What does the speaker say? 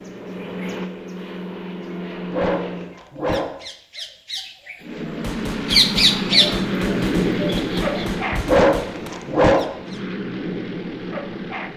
(no speech)